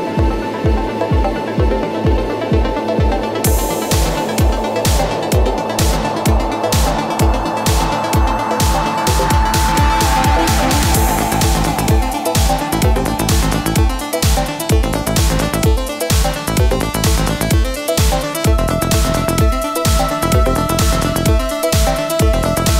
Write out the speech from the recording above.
(no speech)